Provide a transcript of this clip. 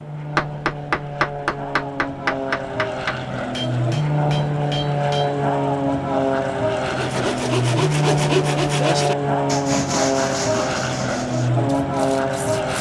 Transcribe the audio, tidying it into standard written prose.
(no speech)